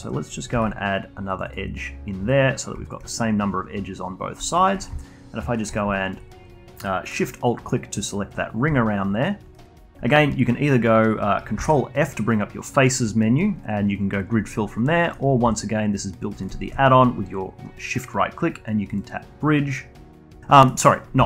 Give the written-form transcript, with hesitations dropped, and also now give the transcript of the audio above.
So let's just go and add another edge in there so that we've got the same number of edges on both sides. And if I just go and Shift-Alt-Click to select that ring around there. Again, you can either go Control-F to bring up your Faces menu, and you can go Grid Fill from there, or once again, this is built into the add-on with your Shift-Right-Click, and you can tap Bridge. Sorry, not